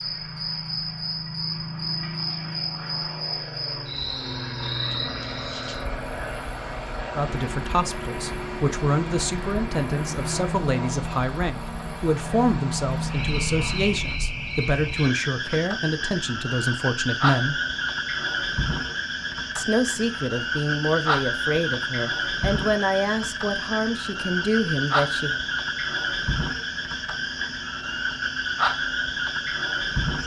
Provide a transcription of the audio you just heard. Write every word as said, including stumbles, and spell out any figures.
About the different hospitals, which were under the superintendence of several ladies of high rank, who had formed themselves into associations, the better to ensure care and attention to those unfortunate men. It's no secret of being mortally afraid of her, and when I ask what harm she can do him, that she...